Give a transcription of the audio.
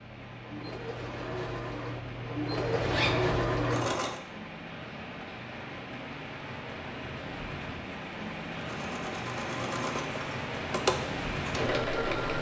(no speech)